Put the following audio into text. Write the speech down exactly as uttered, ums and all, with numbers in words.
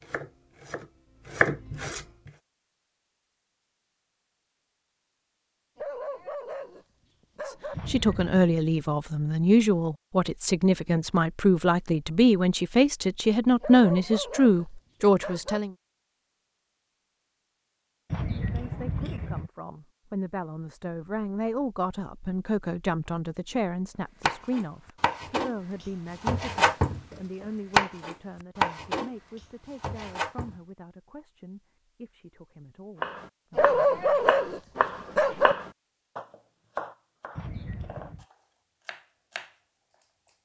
She took an earlier leave of them than usual. What its significance might prove likely to be when she faced it, she had not known, it is true. George was telling the place they could have come from. When the bell on the stove rang, they all got up, and Coco jumped onto the chair and snapped the screen off. The girl had been magnificent, and the only worthy return that Anne could make was to take Darryl from her without a question, if she took him at all.